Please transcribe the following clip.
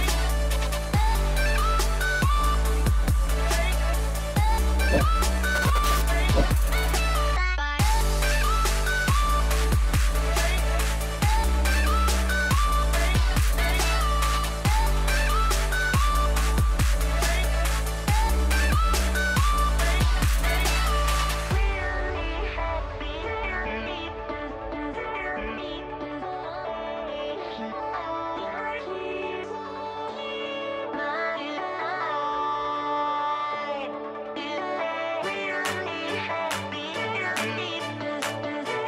(no speech)